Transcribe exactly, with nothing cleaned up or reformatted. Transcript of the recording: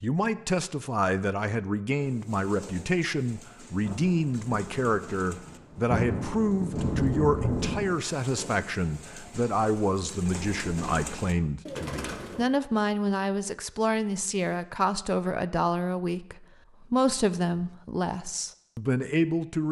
You might testify that I had regained my reputation, redeemed my character, that I had proved to your entire satisfaction that I was the magician I claimed to be. None of mine when I was exploring the Sierra cost over a dollar a week. Most of them less. Been able to